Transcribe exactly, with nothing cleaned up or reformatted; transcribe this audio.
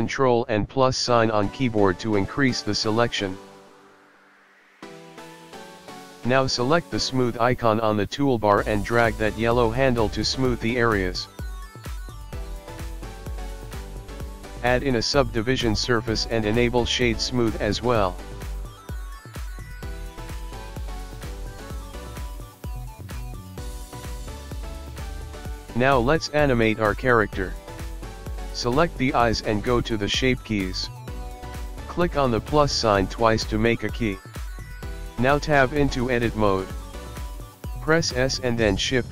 Control and plus sign on keyboard to increase the selection. Now select the smooth icon on the toolbar and drag that yellow handle to smooth the areas. Add in a subdivision surface and enable shade smooth as well. Now let's animate our character. Select the eyes and go to the shape keys. Click on the plus sign twice to make a key. Now tab into edit mode. Press S and then shift